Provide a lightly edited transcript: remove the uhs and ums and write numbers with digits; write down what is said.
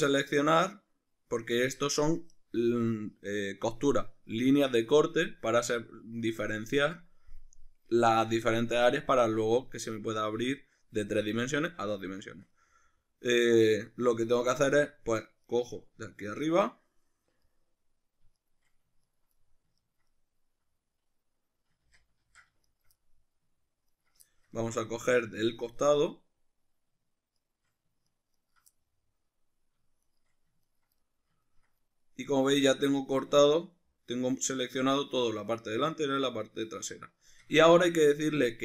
seleccionar, porque estos son costuras, líneas de corte para diferenciar las diferentes áreas para luego que se me pueda abrir de 3 dimensiones a 2 dimensiones. Lo que tengo que hacer es, pues, cojo de aquí arriba, vamos a coger del costado, y como veis ya tengo cortado, tengo seleccionado toda la parte delantera y la parte trasera. Y ahora hay que decirle que